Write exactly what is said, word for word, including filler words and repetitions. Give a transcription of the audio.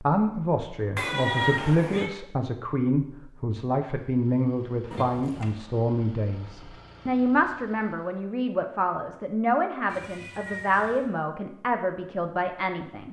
Anne of Austria was as oblivious as a queen whose life had been mingled with fine and stormy days. Now you must remember when you read what follows that no inhabitant of the Valley of Mo can ever be killed by anything.